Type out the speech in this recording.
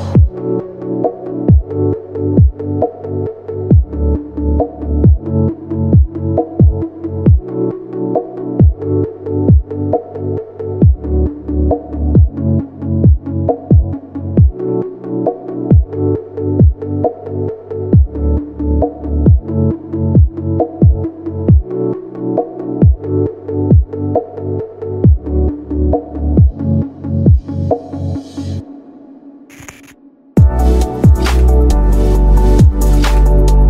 (no speech)